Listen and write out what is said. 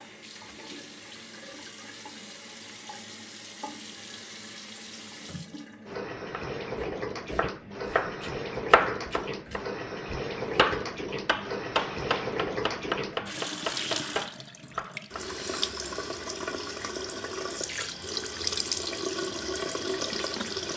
(no speech)